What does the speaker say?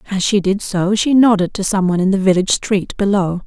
As she did so, she nodded to someone in the village street below.